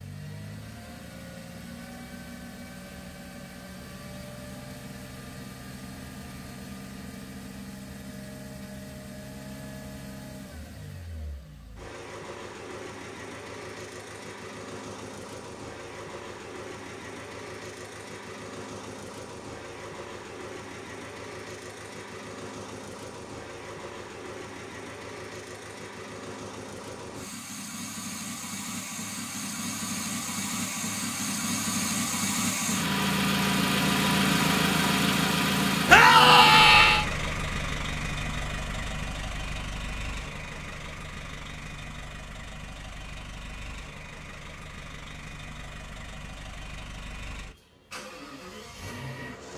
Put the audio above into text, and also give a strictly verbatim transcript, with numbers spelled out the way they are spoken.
(no speech)